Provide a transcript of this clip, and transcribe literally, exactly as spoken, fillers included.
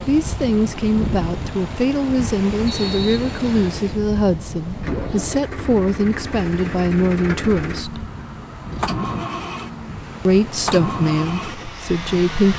These things came about through a fatal resemblance of the river Calusa to the Hudson, as set forth and expounded by a northern tourist. "Great stuff, man," said J. Pinkney.